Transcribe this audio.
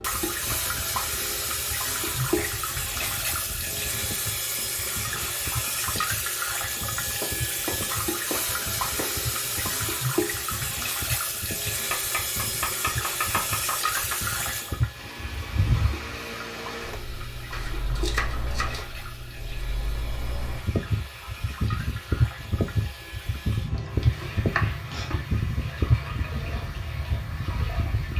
(no speech)